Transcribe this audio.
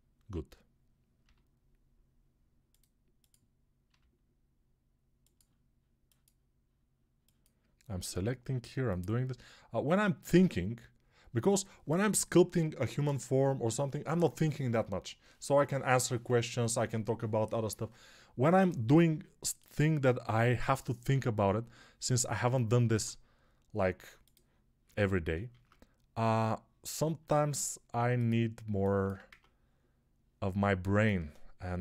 Good. I'm selecting here, I'm doing this. When I'm thinking, because when I'm sculpting a human form or something, I'm not thinking that much. So I can answer questions, I can talk about other stuff. When I'm doing thing that I have to think about it, since I haven't done this like every day, sometimes I need more of my brain